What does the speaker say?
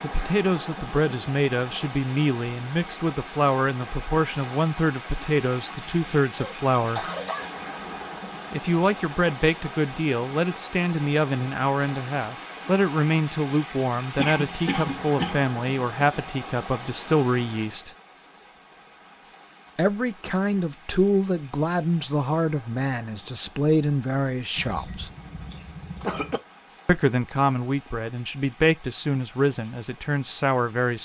The potatoes that the bread is made of should be mealy and mixed with the flour in the proportion of 1/3 of potatoes to 2/3 of flour. If you like your bread baked a good deal, let it stand in the oven an hour and a half. Let it remain till lukewarm, then add a teacupful of family, or half a teacup of distillery yeast. Every kind of tool that gladdens the heart of man is displayed in various shops. Quicker than common wheat bread, and should be baked as soon as risen, as it turns sour very